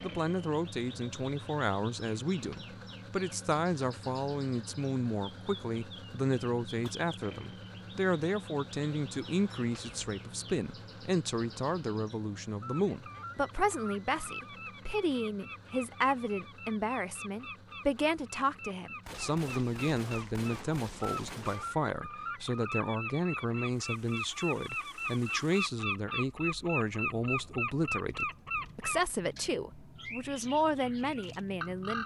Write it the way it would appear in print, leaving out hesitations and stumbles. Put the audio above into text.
The planet rotates in 24 hours as we do, but its tides are following its moon more quickly than it rotates after them. They are therefore tending to increase its rate of spin, and to retard the revolution of the moon. But presently Bessie, pitying his evident embarrassment, began to talk to him. Some of them again have been metamorphosed by fire, so that their organic remains have been destroyed, and the traces of their aqueous origin almost obliterated. Excess of it too, which was more than many a man in Lynn